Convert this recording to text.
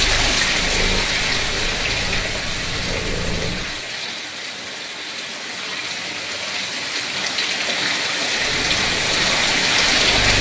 (no speech)